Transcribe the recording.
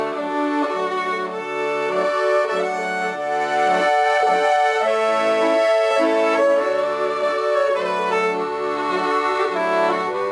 (no speech)